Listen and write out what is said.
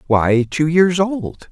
Why 2 years old?